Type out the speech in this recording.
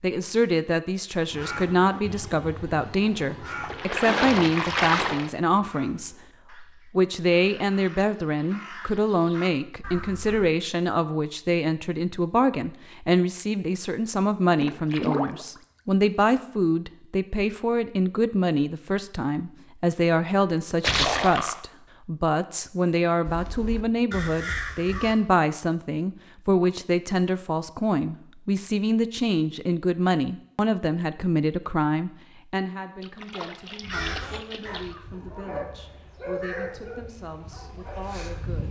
They asserted that these treasures could not be discovered without danger, except by means of fastings and offerings, which they and their brethren could alone make, in consideration of which they entered into a bargain, and received a certain sum of money from the owners. When they buy food, they pay for it in good money the first time, as they are held in such distrust. But when they are about to leave a neighborhood, they again buy something, for which they tender false coin, receiving the change in good money. One of them had committed a crime, and had been condemned to be hung 400 leagues from the village, where they betook themselves with all their goods.